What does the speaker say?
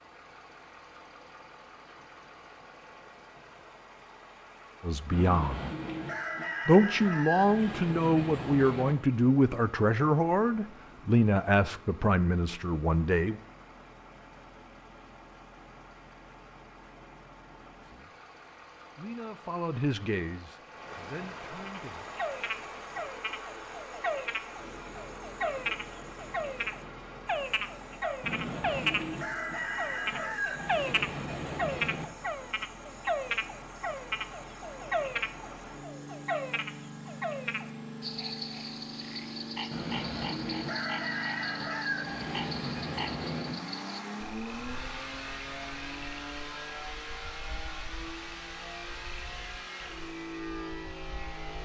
was beyond. "Don't you long to know what we are going to do with our treasure hoard?" Lena asked the Prime Minister one day. Lena followed his gaze, then turned to